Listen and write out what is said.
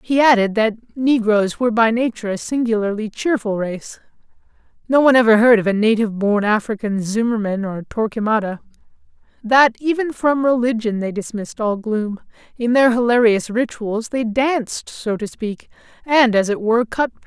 He added that Negroes were by nature a singularly cheerful race. No one ever heard of a native-born African Zimmerman or Torquemada. That even from religion they dismissed all gloom. In their hilarious rituals they danced, so to speak, and, as it were, cut